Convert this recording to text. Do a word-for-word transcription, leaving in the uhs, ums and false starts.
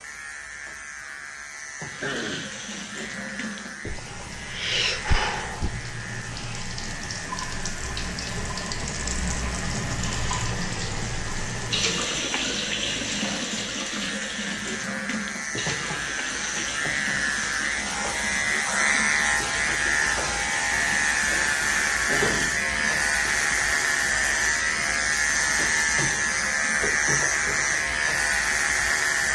(no speech)